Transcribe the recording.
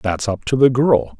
That's up to the girl.